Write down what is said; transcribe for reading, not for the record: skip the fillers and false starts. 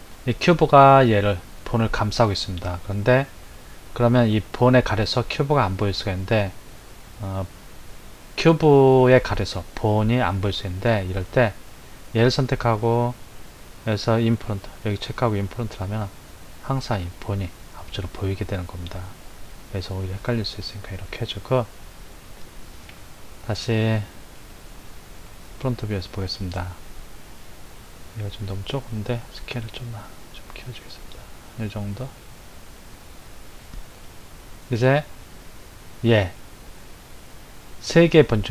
이 큐브가 얘를 본을 감싸고 있습니다. 그런데 그러면 이 본에 가려서 큐브가 안 보일 수가 있는데 큐브에 가려서 본이 안 보일 수 있는데 이럴 때 얘를 선택하고 여기서 인프론트 여기 체크하고 인프론트를 하면 항상 이 본이 앞으로 보이게 되는 겁니다. 그래서 오히려 헷갈릴 수 있으니까 이렇게 해주고 다시 프론트 뷰에서 보겠습니다. 이거 좀 너무 좁은데 스케일을 좀 키워주겠습니다. 이 정도. 이제 세 개의 본